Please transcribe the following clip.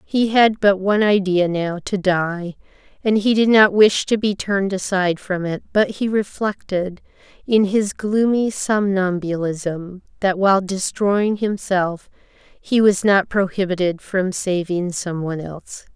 He had but one idea now, to die, and he did not wish to be turned aside from it, but he reflected, in his gloomy somnambulism, that while destroying himself, he was not prohibited from saving someone else.